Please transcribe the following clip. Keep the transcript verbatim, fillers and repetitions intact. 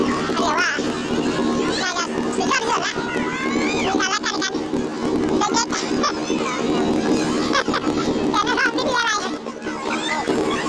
(no speech)